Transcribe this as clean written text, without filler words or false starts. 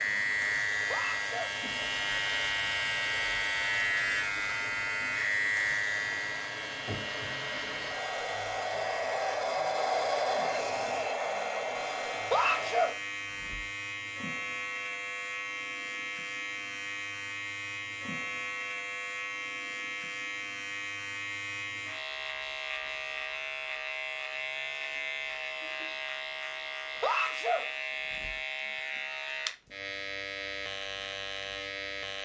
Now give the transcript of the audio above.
(no speech)